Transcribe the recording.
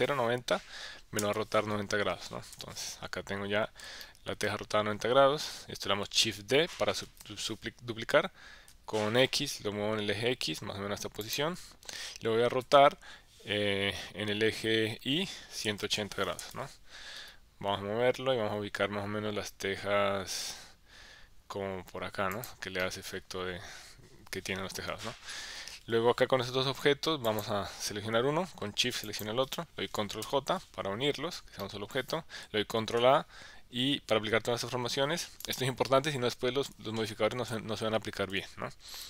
0,90 me lo va a rotar 90 grados, ¿no? Entonces acá tengo ya la teja rotada a 90 grados. Esto le damos Shift D para duplicar. Con X lo muevo en el eje X, más o menos a esta posición. Lo voy a rotar en el eje Y 180 grados, ¿no? Vamos a moverlo y vamos a ubicar más o menos las tejas como por acá, ¿no? Que le da ese efecto que tienen los tejados, ¿no? Luego acá con estos dos objetos vamos a seleccionar uno, con Shift selecciono el otro, le doy Control J para unirlos, que sea un solo objeto, le doy Control A y para aplicar todas estas formaciones. Esto es importante, si no después los modificadores no se van a aplicar bien, ¿no?